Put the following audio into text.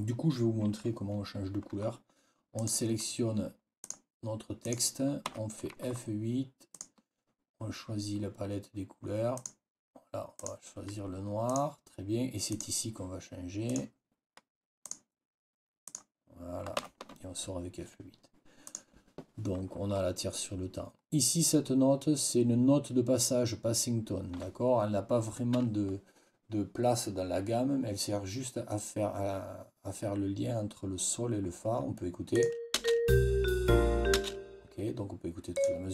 Du coup, je vais vous montrer comment on change de couleur. On sélectionne notre texte, on fait F8, on choisit la palette des couleurs. Voilà, on va choisir le noir, très bien, et c'est ici qu'on va changer. Voilà, et on sort avec F8. Donc on a la tierce sur le temps. Ici, cette note, c'est une note de passage Passington, d'accord? Elle n'a pas vraiment de place dans la gamme, mais elle sert juste à faire le lien entre le sol et le fa. On peut écouter. Ok, donc on peut écouter toute la mesure.